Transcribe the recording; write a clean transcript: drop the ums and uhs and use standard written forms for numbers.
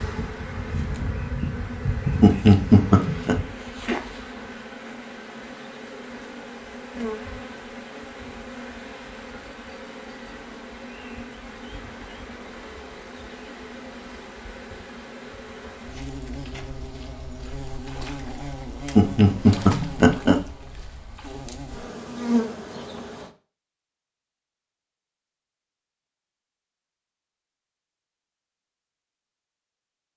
(no speech)